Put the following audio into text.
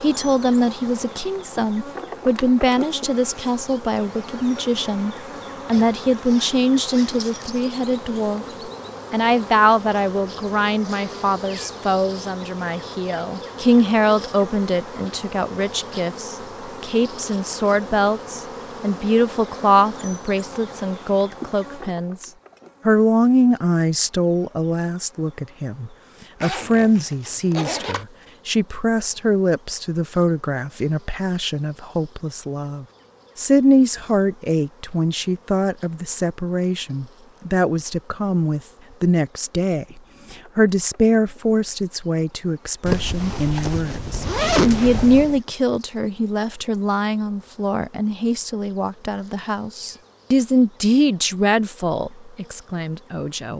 He told them that he was a king's son who had been banished to this castle by a wicked magician, and that he had been changed into the three-headed dwarf. "And I vow that I will grind my father's foes under my heel." King Harald opened it and took out rich gifts, capes and sword belts, and beautiful cloth and bracelets and gold cloak pins. Her longing eyes stole a last look at him. A frenzy seized her. She pressed her lips to the photograph in a passion of hopeless love. Sydney's heart ached when she thought of the separation that was to come with the next day. Her despair forced its way to expression in words. When he had nearly killed her, he left her lying on the floor and hastily walked out of the house. "It is indeed dreadful!" exclaimed Ojo.